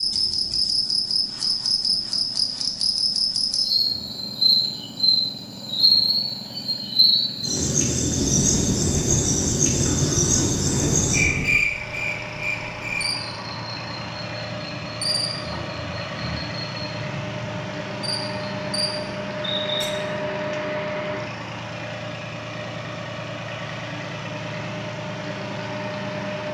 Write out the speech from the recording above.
(no speech)